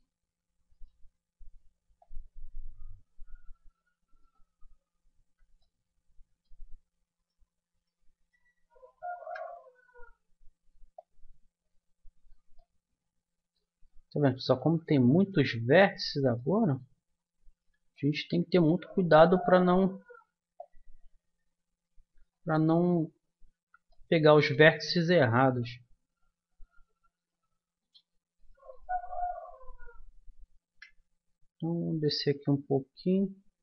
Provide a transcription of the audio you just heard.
Tá vendo, pessoal? Como tem muitos vértices agora, a gente tem que ter muito cuidado para não pegar os vértices errados. Então, vamos descer aqui um pouquinho.